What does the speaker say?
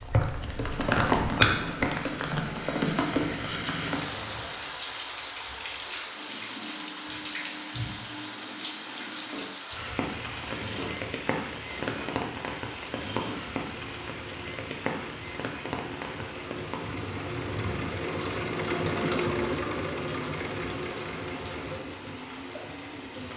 (no speech)